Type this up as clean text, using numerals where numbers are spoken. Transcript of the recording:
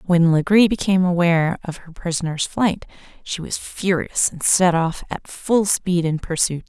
When Legree became aware of her prisoner's flight, she was furious and set off at full speed in pursuit.